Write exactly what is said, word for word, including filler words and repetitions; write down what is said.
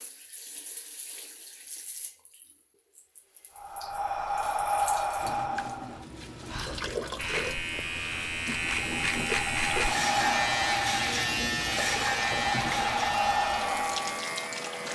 (no speech)